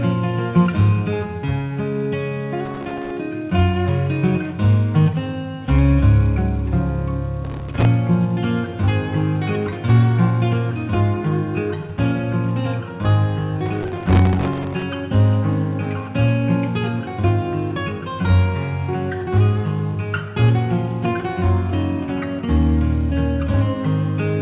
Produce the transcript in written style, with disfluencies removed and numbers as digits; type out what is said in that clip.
(no speech)